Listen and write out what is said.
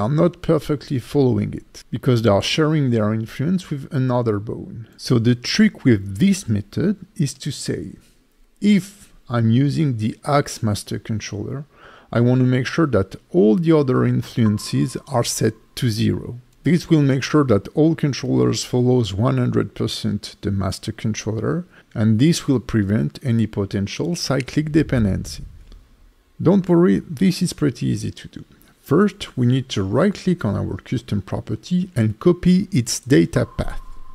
are not perfectly following it, because they are sharing their influence with another bone. So the trick with this method is to say, if I'm using the Axe master controller, I want to make sure that all the other influences are set to 0. This will make sure that all controllers follows 100% the master controller, and this will prevent any potential cyclic dependency. Don't worry, this is pretty easy to do. First, we need to right-click on our custom property and copy its data path.